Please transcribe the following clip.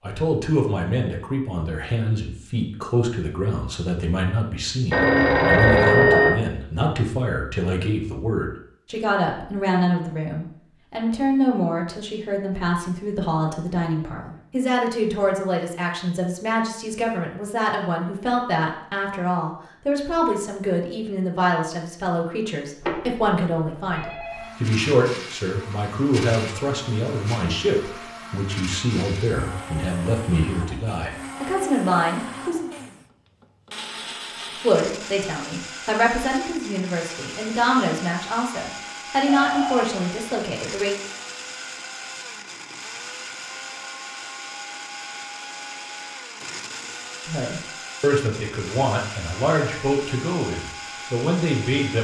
I told 2 of my men to creep on their hands and feet close to the ground so that they might not be seen, and when they got up to the men, not to fire till I gave the word. She got up and ran out of the room, and returned no more till she heard them passing through the hall to the dining parlor. His attitude towards the latest actions of His Majesty's government was that of one who felt that, after all, there was probably some good even in the vilest of his fellow creatures, if one could only find it. To be short, sir, my crew have thrust me out of my ship, which you see out there, and have left me here to die. A cousin of mine, whose would, they tell me, have represented his university in the dominoes match also, had he not unfortunately dislocated the rate. First that they could want, and a large boat to go in. But when they bade them